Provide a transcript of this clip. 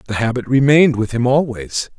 The habit remained with him always.